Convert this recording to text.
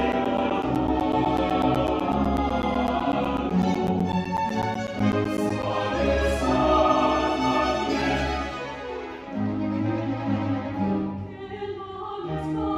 (no speech)